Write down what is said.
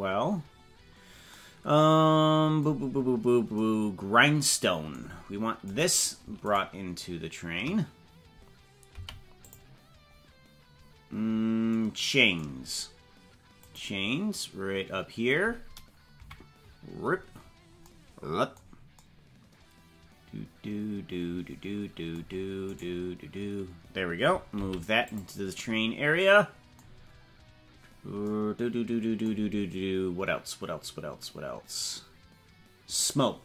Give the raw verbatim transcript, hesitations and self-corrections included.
Well, um, boo, boo, boo, boo, boo, boo, grindstone. We want this brought into the train. Mm, chains. Chains right up here. Rip. Rip. Do, do, do, do, do, do, do, do, do, do. There we go. Move that into the train area. Do, do, do, do, do, do, do, do. What else? What else? What else? What else? Smoke.